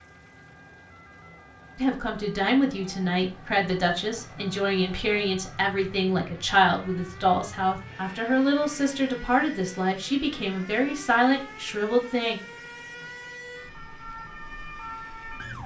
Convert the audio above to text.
"Have come to dine with you to night," cried the Duchess, enjoying and peering into everything like a child with its doll's house. After her little sister departed this life she became a very silent, shrivelled thing.